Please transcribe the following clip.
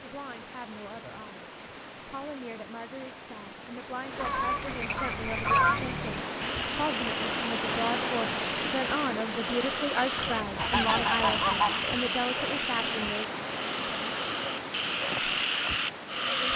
The blind have no other eyes. Paula neared at Marguerite's side, and the blind girl passed her hand gently over the open face, pausing at the of the broad forehead, then on over the beautifully arched brows and long eyelashes, and the delicately fashioned nose.